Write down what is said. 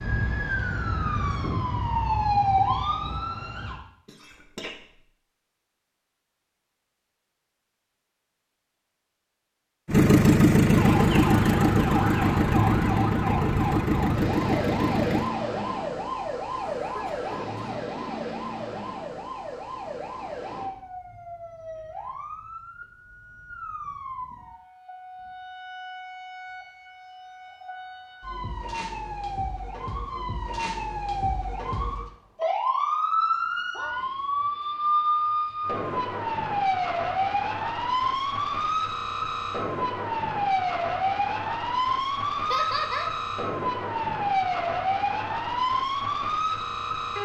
(no speech)